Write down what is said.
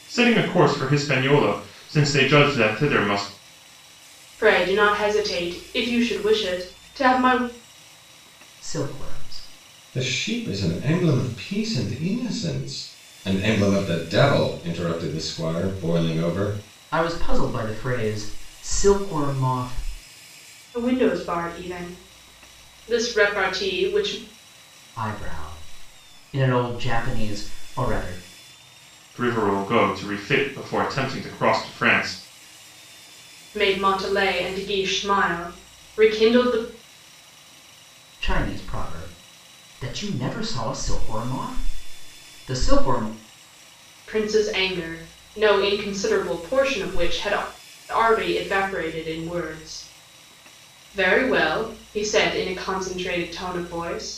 setting a course for Hispaniola, since they judged that thither must... Pray do not hesitate, if you should wish it, to have my... Silkworms. The sheep is an emblem of peace and innocence. An emblem of the devil, interrupted the squire, boiling over. I was puzzled by the phrase, silkworm moth. The windows barred, even. This repartee, which... Eyebrow. In an old Japanese, or rather... River will go to refit before attempting to cross to France. Made Montalais and De Guiche smile. Rekindled the... Chinese proverb. That you never saw a silkworm moth? The silkworm... Prince's anger, no inconsiderable portion of which had already evaporated in words. Very well, he said in a concentrated tone of voice.